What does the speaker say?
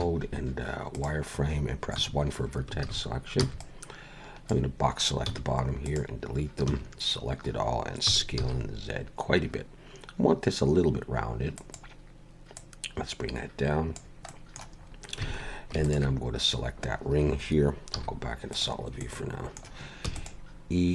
mode and wireframe, and press 1 for vertex selection. I'm going to box select the bottom here and delete them, select it all, and scale in the Z quite a bit. I want this a little bit rounded. Let's bring that down. And then I'm going to select that ring here. I'll go back into solid view for now.